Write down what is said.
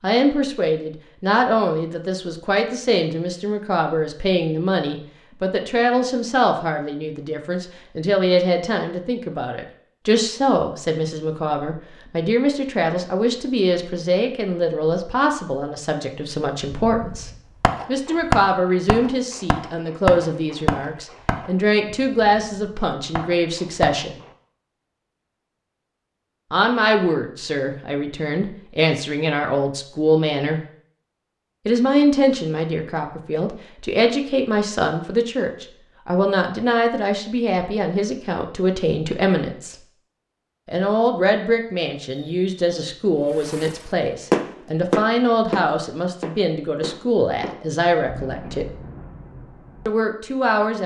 I am persuaded not only that this was quite the same to Mr. Micawber as paying the money, but that Traddles himself hardly knew the difference until he had had time to think about it. "Just so," said Mrs. Micawber. "My dear Mr. Traddles, I wish to be as prosaic and literal as possible on a subject of so much importance." Mr. Micawber resumed his seat on the close of these remarks, and drank 2 glasses of punch in grave succession. "On my word, sir," I returned, answering in our old school manner. "It is my intention, my dear Copperfield, to educate my son for the Church. I will not deny that I should be happy on his account to attain to eminence." An old red-brick mansion used as a school was in its place, and a fine old house it must have been to go to school at, as I recollect it. To work 2 hours